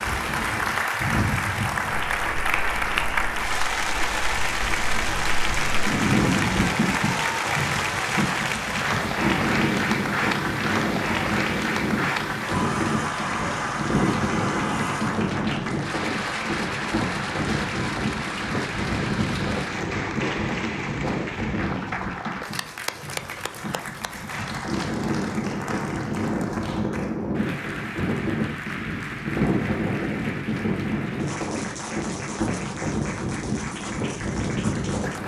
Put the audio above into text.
(no speech)